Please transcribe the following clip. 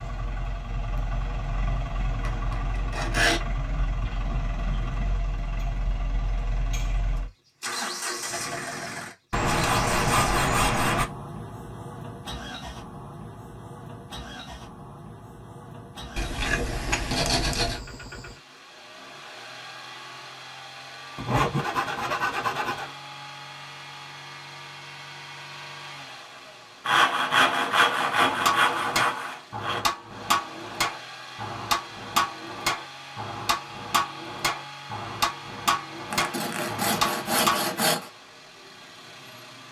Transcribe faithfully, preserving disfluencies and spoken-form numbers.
(no speech)